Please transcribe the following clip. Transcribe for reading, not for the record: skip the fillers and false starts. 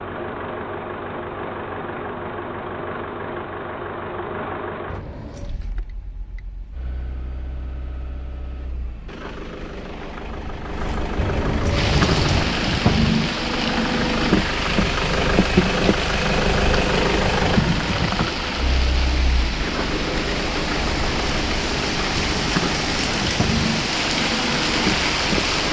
(no speech)